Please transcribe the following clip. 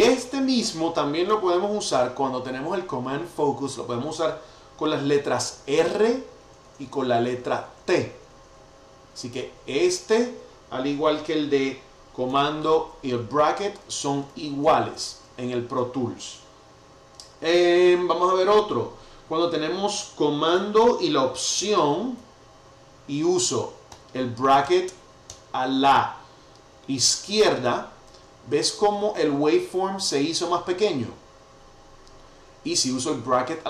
Este mismo también lo podemos usar cuando tenemos el Command Focus, lo podemos usar con las letras R y con la letra T. Así que este, al igual que el de comando y el bracket, son iguales en el Pro Tools. Vamos a ver otro. Cuando tenemos comando y la opción y uso el bracket a la izquierda, ¿ves cómo el waveform se hizo más pequeño? Y si uso el bracket a